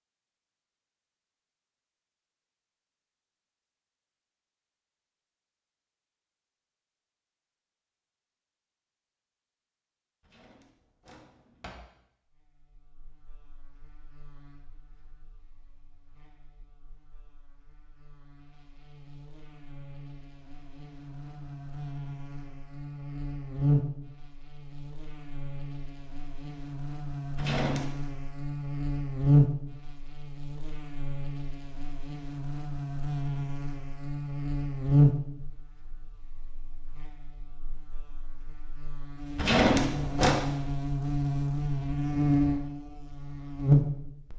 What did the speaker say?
(no speech)